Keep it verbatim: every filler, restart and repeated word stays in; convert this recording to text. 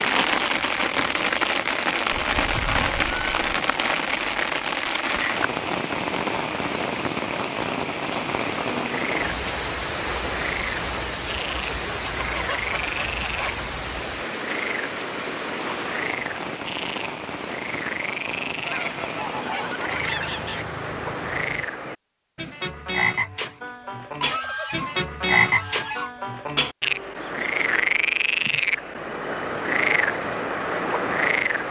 (no speech)